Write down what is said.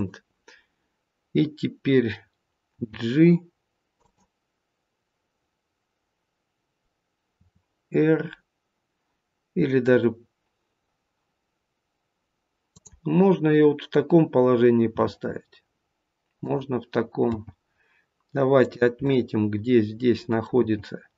И теперь G, R или даже можно ее вот в таком положении поставить. Можно в таком. Давайте отметим, где здесь находится